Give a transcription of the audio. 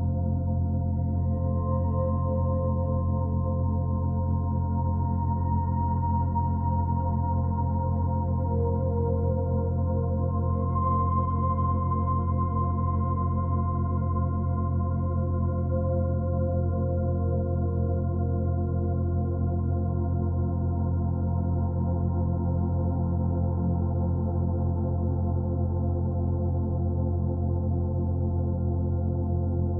(no speech)